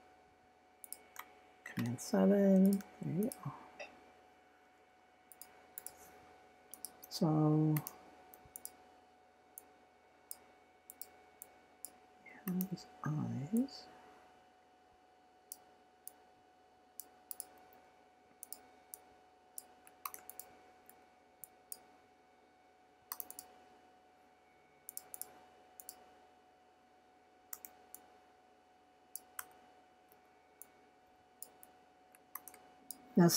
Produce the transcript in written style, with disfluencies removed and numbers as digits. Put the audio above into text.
Command 7, there you go. So we have these eyes. Now